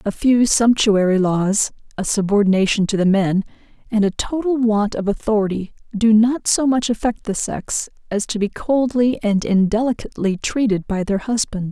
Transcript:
a few sumptuary laws, a subordination to the men, and a total want of authority do not so much affect the sex as to be coldly and indelicately treated by their husband.